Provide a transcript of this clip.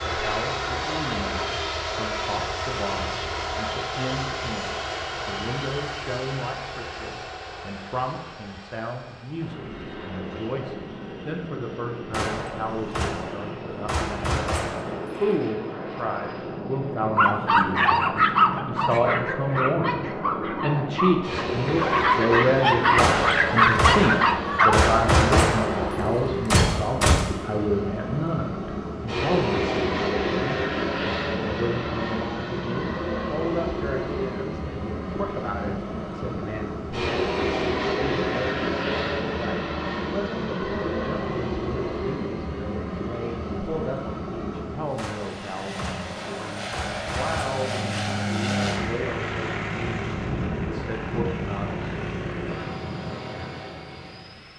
Alice took the lamp from top to bottom and put him in. The windows shone like crystal, and from it came sounds of music and voices. Then for the first time, Alice started up and down. "Fool!" cried little Thalamouse. He saw it become orange, and the cheeks and lips go red with light, and to think that if I had listened to Alice and the song, I would have had none. And all of this hold up your ideas and work about it, said the man. Pulled up on the beach and held me little cow. Wow, said Fortunatus.